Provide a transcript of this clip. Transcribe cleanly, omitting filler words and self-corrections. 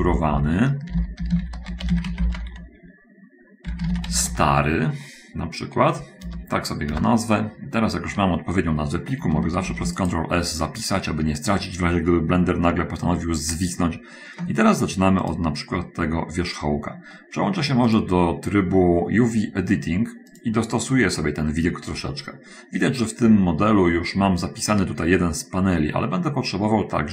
skonfigurowany. Stary na przykład. Tak sobie go nazwę. Teraz jak już mam odpowiednią nazwę pliku, mogę zawsze przez Ctrl+S zapisać, aby nie stracić, w razie gdyby Blender nagle postanowił zwisnąć. I teraz zaczynamy od na przykład tego wierzchołka. Przełączę się może do trybu UV Editing i dostosuję sobie ten widok troszeczkę. Widać, że w tym modelu już mam zapisany tutaj jeden z paneli, ale będę potrzebował także